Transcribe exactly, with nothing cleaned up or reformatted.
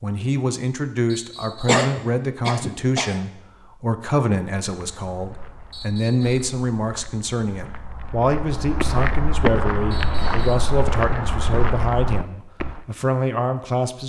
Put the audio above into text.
When he was introduced, our president read the Constitution, or Covenant as it was called, and then made some remarks concerning it. While he was deep sunk in his reverie, the rustle of tartans was heard behind him. A friendly arm clasped his